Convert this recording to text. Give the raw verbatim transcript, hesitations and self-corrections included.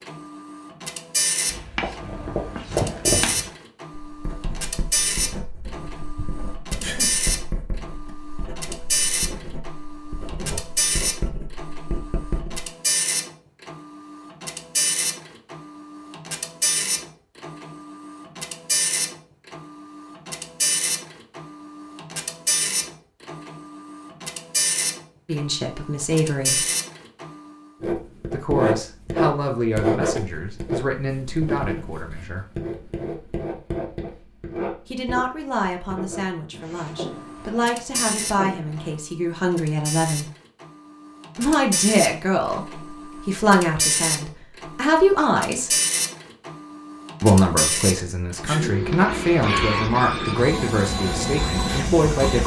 Ship of Miss Avery. The chorus, "How lovely are the messengers," is written in two dotted quarter measure. He did not rely upon the sandwich for lunch, but liked to have it by him in case he grew hungry at eleven. My dear girl, he flung out his hand, have you eyes? Well, a number of places in this country cannot fail to have remarked the great diversity of statement employed by different